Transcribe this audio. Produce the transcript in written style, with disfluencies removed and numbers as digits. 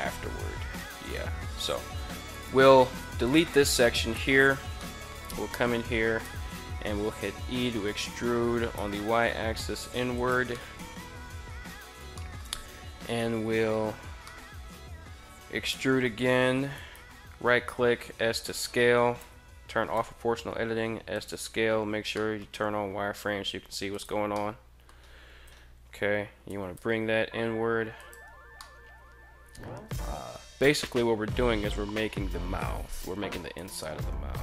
afterward. Yeah, so we'll delete this section here. We'll come in here and we'll hit E to extrude on the y-axis inward, and we'll extrude again. Right click, S to scale, turn off proportional editing, S to scale. Make sure you turn on wireframe so you can see what's going on. Okay, you want to bring that inward. Basically what we're doing is we're making the mouth. We're making the inside of the mouth.